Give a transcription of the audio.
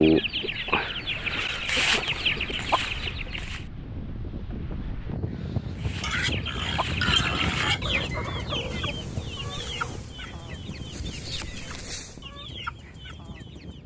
(no speech)